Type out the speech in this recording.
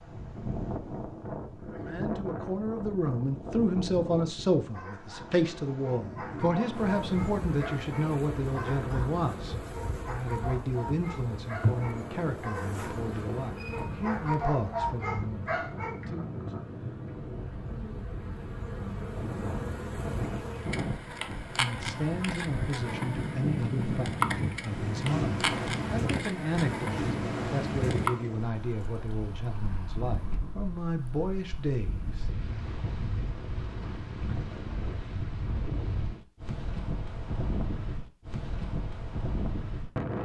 He ran to a corner of the room and threw himself on a sofa with his face to the wall. For it is perhaps important that you should know what the old gentleman was. He had a great deal of influence in forming the character of him toward your life. Here I pause for the moment. 2 years. Stands in opposition to any other faculty of his mind. I'll give an anecdote, the best way to give you an idea of what the old gentleman was like, from my boyish days.